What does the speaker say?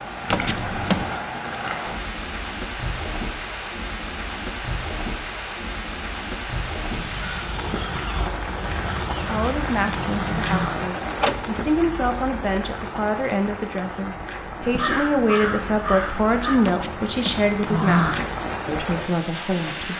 Howard is masking for the house place, and sitting himself on a bench at the farther end of the dresser, patiently awaited the supper of porridge and milk which he shared with his master. It was like a thing to